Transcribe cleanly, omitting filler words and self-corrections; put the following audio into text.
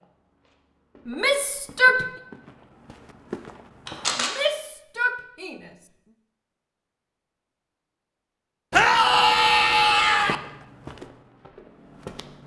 Mr. Penis.